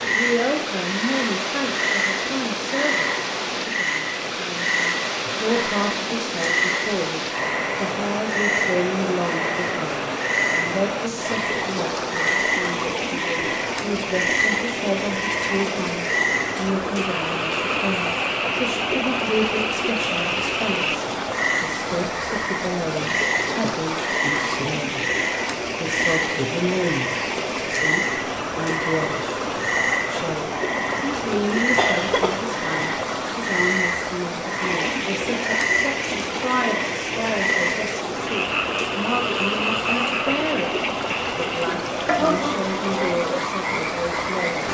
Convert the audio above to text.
We opened many sites as a client service forecast to start before the hard routine longer behind. Led the second director with resting his head on his two hands and looking down at the fire. Trish didn't read the expression on his face. He stood crooked alone, heavy and slow. He said evenly, "Sleep and rest." Joe was leaning his head on his hand, his arm resting on his knee. They set up such a cry at the stairs they guessed the truth. Margaret knew not how to bear it. The black, unshaven beard suddenly rose low.